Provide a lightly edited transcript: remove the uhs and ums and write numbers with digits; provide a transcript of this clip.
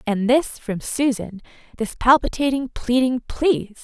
And this from Susan, this palpitating, pleading please.